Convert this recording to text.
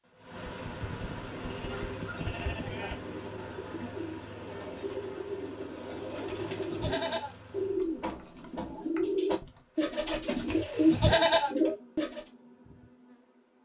(no speech)